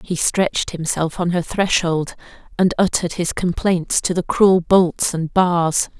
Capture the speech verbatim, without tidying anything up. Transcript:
He stretched himself on her threshold and uttered his complaints to the cruel bolts and bars.